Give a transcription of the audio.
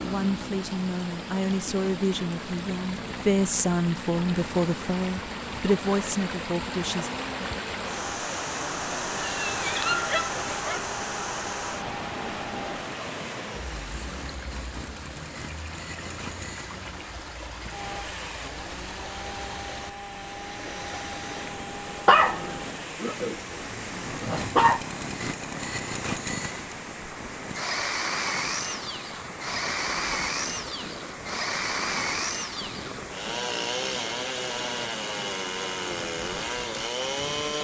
One fleeting moment I only saw a vision of you young, fair sun falling before the foe, but a voice never walked wishes.